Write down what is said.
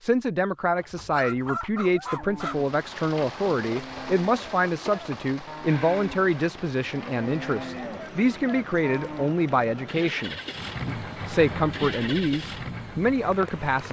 Since a democratic society repudiates the principle of external authority, it must find a substitute in voluntary disposition and interest. These can be created only by education. Say comfort and ease, many other capacities